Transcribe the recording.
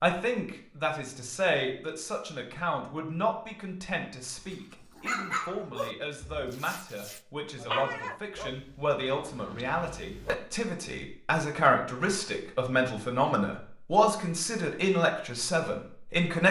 I think that is to say that such an account would not be content to speak, even formally, as though matter, which is a logical fiction, were the ultimate reality. Activity, as a characteristic of mental phenomena, was considered in Lecture 7 in connection